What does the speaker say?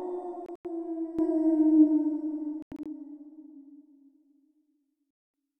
(no speech)